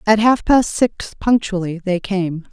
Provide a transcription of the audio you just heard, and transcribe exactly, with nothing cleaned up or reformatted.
At half past six punctually they came.